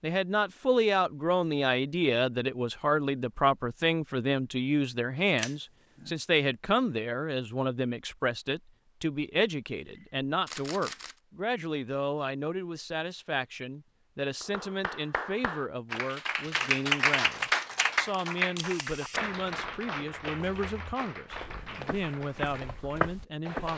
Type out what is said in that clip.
They had not fully outgrown the idea that it was hardly the proper thing for them to use their hands, since they had come there, as one of them expressed it, to be educated and not to work. Gradually, though, I noted with satisfaction that a sentiment in favor of work was gaining ground. I saw men who but a few months previous were members of Congress, then without employment and in poverty.